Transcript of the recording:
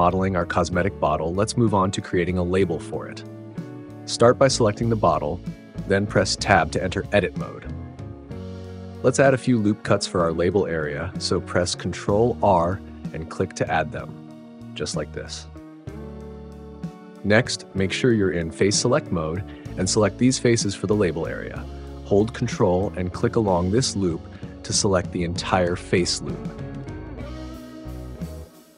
modeling our cosmetic bottle, let's move on to creating a label for it. Start by selecting the bottle, then press Tab to enter edit mode. Let's add a few loop cuts for our label area, so press Ctrl-R and click to add them, just like this. Next, make sure you're in Face Select mode and select these faces for the label area. Hold Ctrl and click along this loop to select the entire face loop.